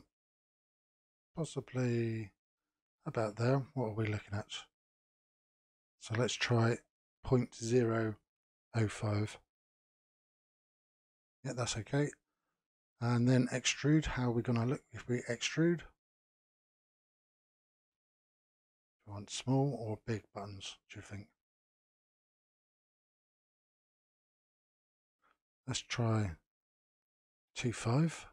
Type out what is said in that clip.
possibly about there. What are we looking at? So let's try 0.005. Yeah, that's okay. And then extrude. How are we going to look if we extrude? Do you want small or big buttons, do you think? Let's try 2.5.